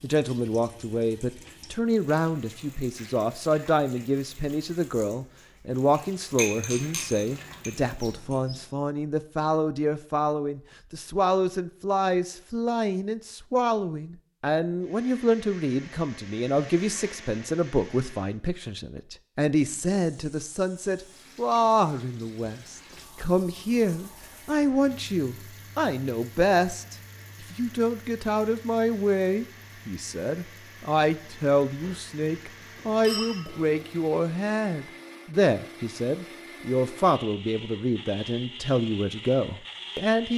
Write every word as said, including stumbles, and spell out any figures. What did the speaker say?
The gentleman walked away, but turning round a few paces off, saw Diamond give his penny to the girl, and walking slower, heard him say, "The dappled fawn's fawning, the fallow deer following, the swallows and flies flying and swallowing. And when you've learned to read, come to me, and I'll give you sixpence and a book with fine pictures in it." And he said to the sunset far in the west, "Come here, I want you, I know best. If you don't get out of my way," he said, "I tell you, snake, I will break your head." "There," he said, "your father will be able to read that and tell you where to go." And he